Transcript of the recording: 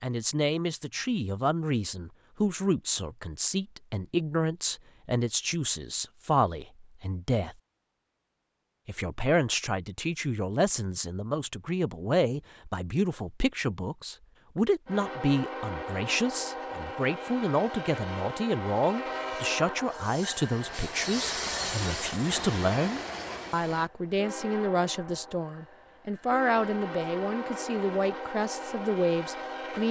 and its name is the tree of unreason, whose roots are conceit and ignorance, and its juices folly and death. If your parents tried to teach you your lessons in the most agreeable way, by beautiful picture books, would it not be ungracious, ungrateful, and altogether naughty and wrong to shut your eyes to those pictures and refuse to learn? Lilac were dancing in the rush of the storm, and far out in the bay one could see the white crests of the waves